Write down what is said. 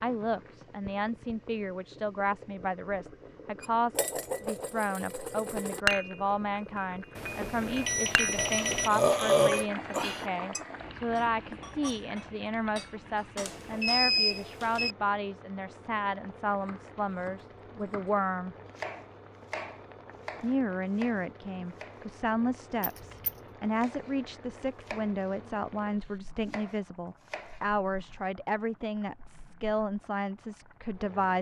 I looked, and the unseen figure which still grasped me by the wrist had caused the throne open the graves of all mankind, and from each issued the faint phosphoric radiance of decay, so that I could see into the innermost recesses, and there view the shrouded bodies in their sad and solemn slumbers with the worm. Nearer and nearer it came, with soundless steps, and as it reached the 6th window, its outlines were distinctly visible. Hours tried everything that skill and sciences could devise